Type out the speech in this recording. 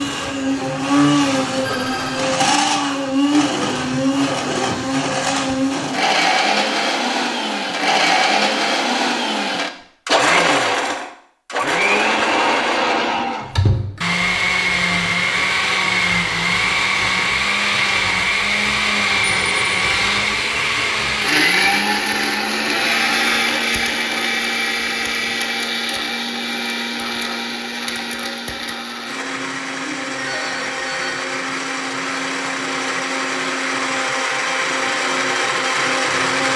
(no speech)